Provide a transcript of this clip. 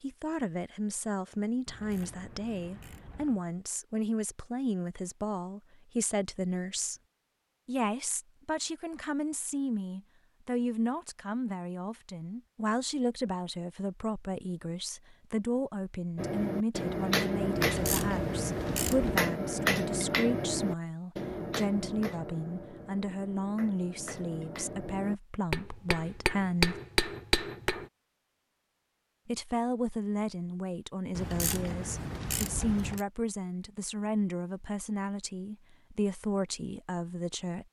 He thought of it himself many times that day, and once, when he was playing with his ball, he said to the nurse, "Yes, but you can come and see me, though you've not come very often." While she looked about her for the proper egress, the door opened and admitted one of the ladies of the house, who advanced with a discreet smile, gently rubbing, under her long loose sleeves, a pair of plump white hands. It fell with a leaden weight on Isabel's ears. It seemed to represent the surrender of a personality, the authority of the church.